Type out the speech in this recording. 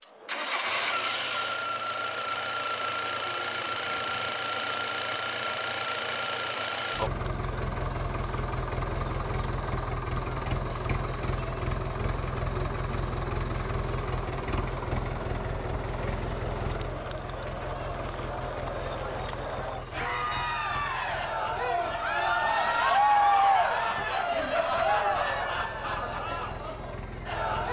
(no speech)